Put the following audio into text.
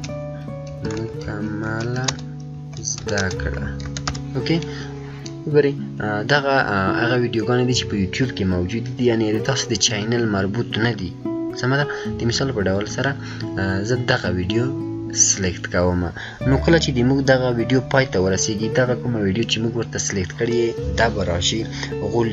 مکمله زده کړه. اوکې وګورئ دغه هغه ویډیوګانې دي چې په یوټیوب کې موجود دي، یعنې د تاسو د چینل مربوط نه دي. سمه ده؟ د مثال په ډول سره زه دغه ویډیو سلیکټ کوم. نو کله چې موږ دغه ویډیو پای ته ورسیږي، دغه کومه ویډیو چې موږ ورته سلیکټ کړی دا به راشي